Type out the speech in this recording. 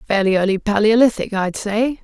fairly early Paleolithic, I'd say.